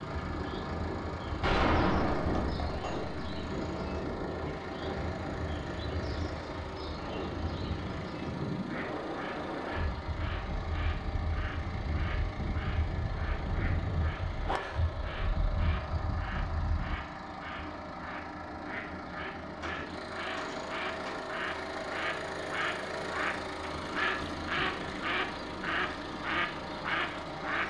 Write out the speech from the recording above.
(no speech)